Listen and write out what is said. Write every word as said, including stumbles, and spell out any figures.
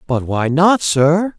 But why not, sir?